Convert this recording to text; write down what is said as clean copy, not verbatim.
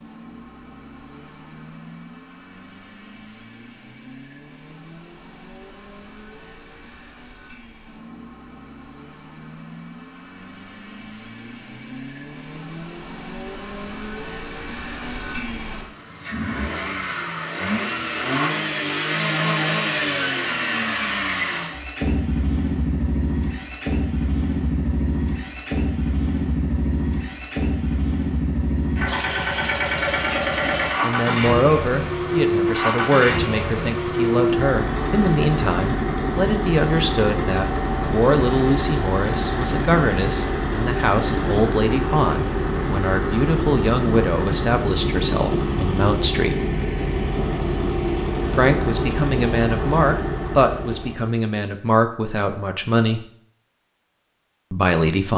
Moreover, he had never said a word to make her think that he loved her. In the meantime, let it be understood that poor little Lucy Morris was a governess in the house of old Lady Fawn when our beautiful young widow established herself in Mount Street. Frank was becoming a man of mark, but was becoming a man of mark without much money. By Lady Fawn.